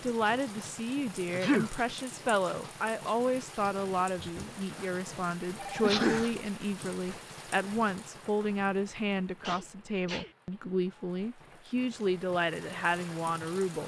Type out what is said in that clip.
Delighted to see you, dear, and precious fellow. I always thought a lot of you, Nitya responded, joyfully and eagerly, at once holding out his hand across the table, gleefully, hugely delighted at having won a ruble.